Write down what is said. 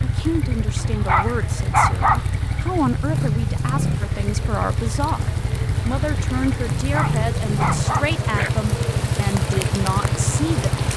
I can't understand a word, said Sarah. How on earth are we to ask for things for our bazaar? Mother turned her dear head and looked straight at them and did not see them.